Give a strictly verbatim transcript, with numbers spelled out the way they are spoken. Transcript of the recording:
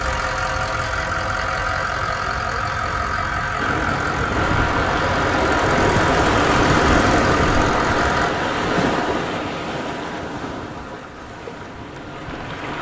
(no speech)